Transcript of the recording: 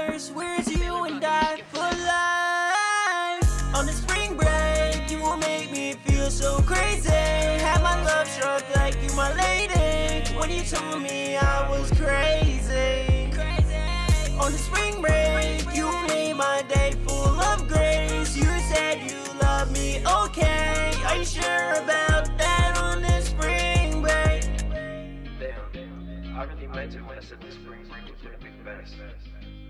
Where's you and I for life? On the spring break, you will make me feel so crazy. Have my love struck like you my lady. When you told me I was crazy. On the spring break, you made my day full of grace. You said you love me, okay. Are you sure about that on this spring break? Damn, I really meant it when I said the spring break was gonna be the best.